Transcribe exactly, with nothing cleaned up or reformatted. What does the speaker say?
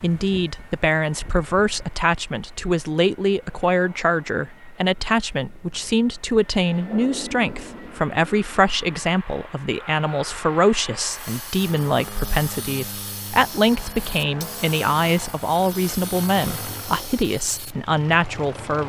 Indeed, the Baron's perverse attachment to his lately acquired charger, an attachment which seemed to attain new strength from every fresh example of the animal's ferocious and demon-like propensities, at length became, in the eyes of all reasonable men, a hideous and unnatural fervor.